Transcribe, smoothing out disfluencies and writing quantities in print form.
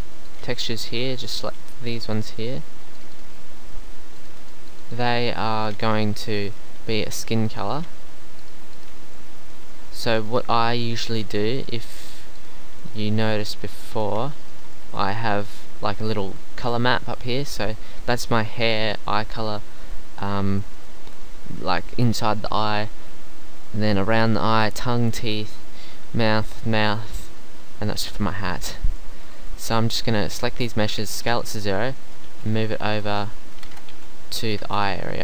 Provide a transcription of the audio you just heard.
textures here, just like these ones here, they are going to be a skin color. So what I usually do, if you noticed before, I have like a little color map up here, so that's my hair eye color, like inside the eye, and then around the eye, tongue, teeth, mouth, and that's for my hat. So I'm just going to select these meshes, scale it to 0, and move it over to the eye area.